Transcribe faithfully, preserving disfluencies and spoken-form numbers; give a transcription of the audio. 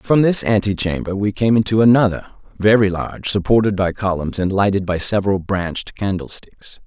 From this antechamber we came into another, very large, supported by columns and lighted by several branched candlesticks.